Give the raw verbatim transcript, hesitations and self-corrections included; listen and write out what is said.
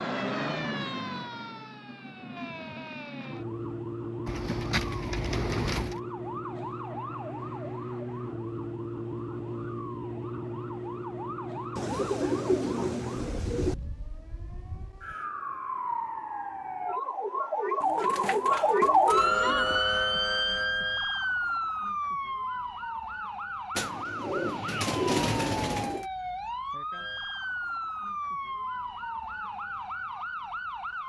(no speech)